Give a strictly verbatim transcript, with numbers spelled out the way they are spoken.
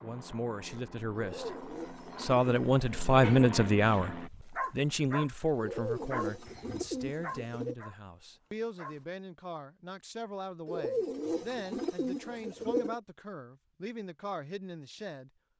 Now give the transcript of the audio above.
Once more she lifted her wrist, saw that it wanted five minutes of the hour. Then she leaned forward from her corner and stared down into the house. Wheels of the abandoned car knocked several out of the way. Then, as the train swung about the curve, leaving the car hidden in the shed,